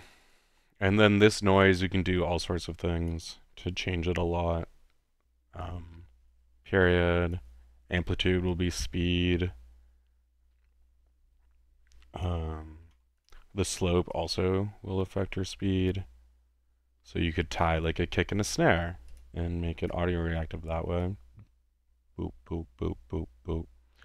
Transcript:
And then this noise, you can do all sorts of things to change it a lot. Period. Amplitude will be speed. The slope also will affect your speed. So you could tie like a kick and a snare and make it audio reactive that way. Boop, boop, boop, boop, boop.